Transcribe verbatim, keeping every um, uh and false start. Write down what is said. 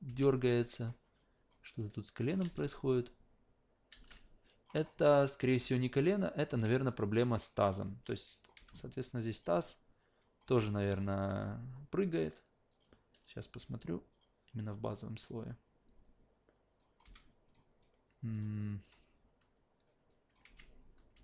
дергается. Что-то тут с коленом происходит. Это, скорее всего, не колено. Это, наверное, проблема с тазом. То есть, соответственно, здесь таз тоже, наверное, прыгает. Сейчас посмотрю. Именно в базовом слое. М-м-